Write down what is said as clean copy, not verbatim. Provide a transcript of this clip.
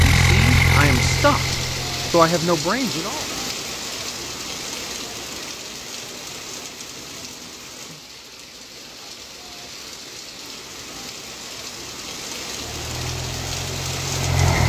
See, I am stuck, so I have no brains at all.